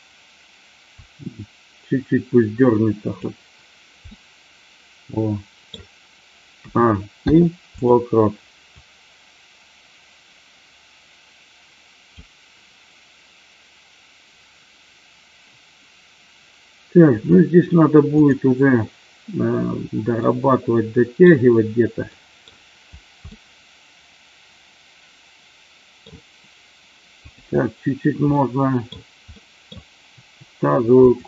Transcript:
Чуть-чуть пусть дернется хоть. О. И локрот. Так, ну здесь надо будет уже дорабатывать, дотягивать где-то. Так, чуть-чуть можно тазовую